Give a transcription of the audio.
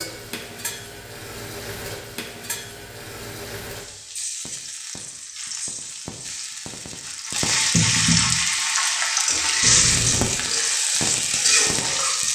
(no speech)